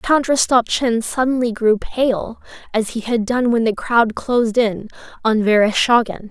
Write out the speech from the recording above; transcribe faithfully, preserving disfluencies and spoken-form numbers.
Tantra stopped Chen suddenly grew pale, as he had done when the crowd closed in on Vereshchagin.